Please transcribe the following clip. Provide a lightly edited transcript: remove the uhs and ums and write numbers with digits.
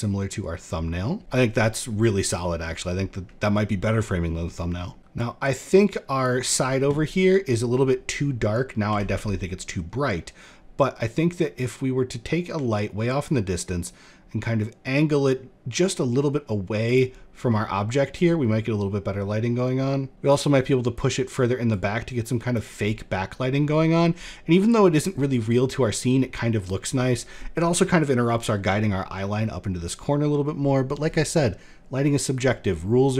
similar to our thumbnail. I think that's really solid, actually. I think that might be better framing than the thumbnail. Now, I think our side over here is a little bit too dark. Now I definitely think it's too bright. But I think that if we were to take a light way off in the distance and kind of angle it just a little bit away from our object here, we might get a little bit better lighting going on. We also might be able to push it further in the back to get some kind of fake backlighting going on. And even though it isn't really real to our scene, it kind of looks nice. It also kind of interrupts our guiding our eye line up into this corner a little bit more. But like I said, lighting is subjective. Rules